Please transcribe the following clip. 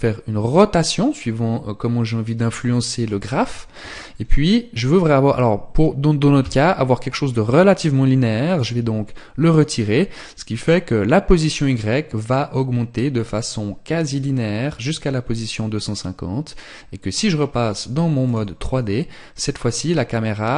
faire une rotation suivant comment j'ai envie d'influencer le graphe. Et puis, je veux avoir, alors dans notre cas, avoir quelque chose de relativement linéaire. Je vais donc le retirer, ce qui fait que la position Y va augmenter de façon quasi linéaire jusqu'à la position 250. Et que si je repasse dans mon mode 3D, cette fois-ci, la caméra